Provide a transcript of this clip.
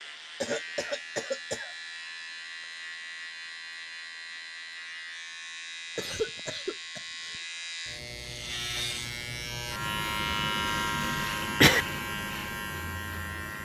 (no speech)